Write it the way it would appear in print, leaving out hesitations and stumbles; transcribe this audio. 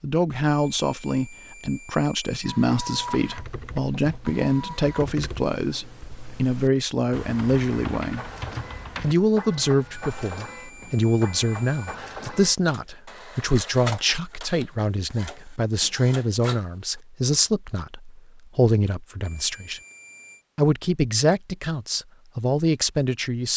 The dog howled softly and crouched at his master's feet, while Jack began to take off his clothes in a very slow and leisurely way. And you will have observed before, and you will observe now, that this knot, which was drawn chock tight round his neck by the strain of his own arms, is a slip knot, holding it up for demonstration. I would keep exact accounts of all the expenditure you